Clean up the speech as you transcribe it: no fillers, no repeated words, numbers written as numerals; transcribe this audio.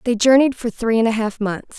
They journeyed for 3.5 months.